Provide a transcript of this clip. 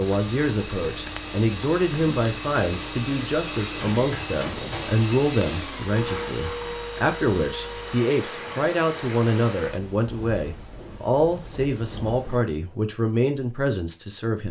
Wazir's approach and exhorted him by signs to do justice amongst them and rule them righteously. After which the apes cried out to one another and went away, all save a small party which remained in presence to serve him.